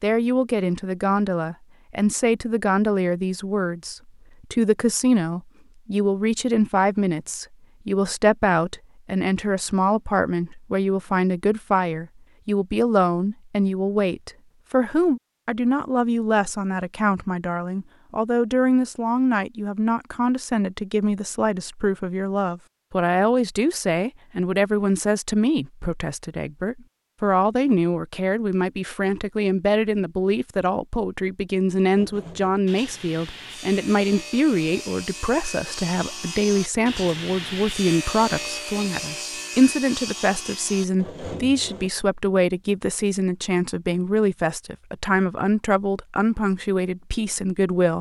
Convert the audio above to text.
There you will get into the gondola and say to the gondolier these words, "To the casino." You will reach it in 5 minutes. You will step out and enter a small apartment where you will find a good fire. You will be alone, and you will wait. For whom? I do not love you less on that account, my darling, although during this long night you have not condescended to give me the slightest proof of your love. What I always do say, and what everyone says to me, protested Egbert. For all they knew or cared, we might be frantically embedded in the belief that all poetry begins and ends with John Masefield, and it might infuriate or depress us to have a daily sample of Wordsworthian products flung at us. Incident to the festive season, these should be swept away to give the season a chance of being really festive, a time of untroubled, unpunctuated peace and goodwill.